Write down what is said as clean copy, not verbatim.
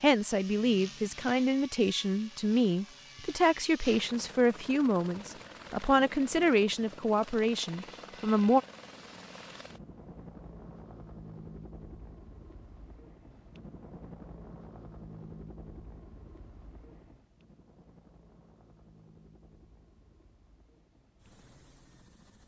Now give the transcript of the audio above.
Hence, I believe, his kind invitation to me to tax your patience for a few moments upon a consideration of cooperation from a more...